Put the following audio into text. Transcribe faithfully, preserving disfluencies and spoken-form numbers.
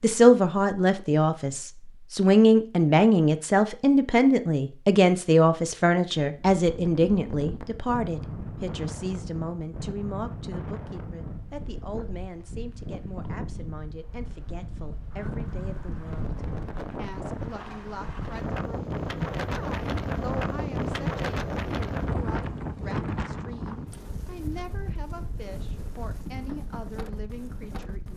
The Silverheart left the office, swinging and banging itself independently against the office furniture as it indignantly departed. Pitcher seized a moment to remark to the bookkeeper that the old man seemed to get more absent-minded and forgetful every day of the world. Ask Lucky Luck, cried the girl. Though I am such a clear, bright, rapid stream, I never have a fish or any other living creature